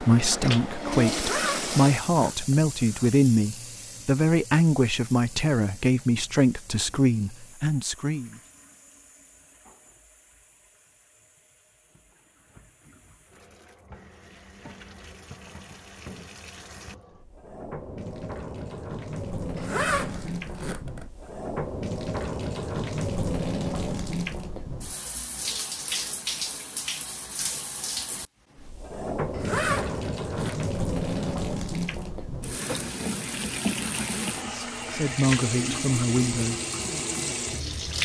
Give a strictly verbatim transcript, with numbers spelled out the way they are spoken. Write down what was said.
My stomach quaked. My heart melted within me. The very anguish of my terror gave me strength to scream and scream. Said Marguerite from her window.